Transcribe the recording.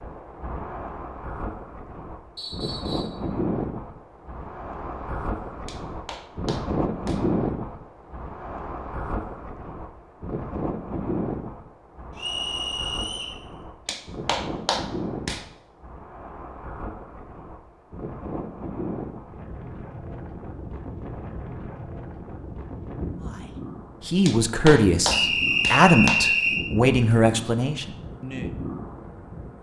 He was courteous, adamant, waiting her explanation.